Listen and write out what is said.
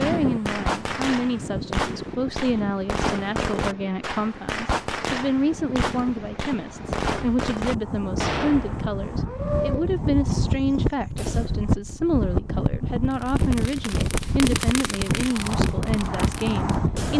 Bearing in mind how many substances closely analogous to natural organic compounds have been recently formed by chemists, and which exhibit the most splendid colors, it would have been a strange fact if substances similarly colored had not often originated, independently of any useful end thus gained,